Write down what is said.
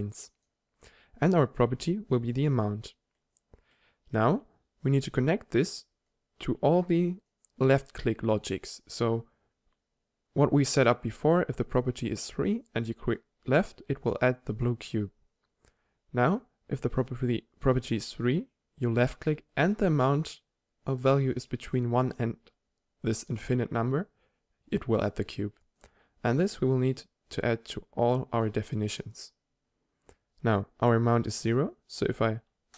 and our property will be the amount. Now we need to connect this to all the left click logics. So what we set up before, if the property is 3 and you click left, it will add the blue cube. Now if the property is 3, you left click and the amount of value is between 1 and this infinite number, it will add the cube. And this we will need to add to all our definitions. Now our amount is 0, so if I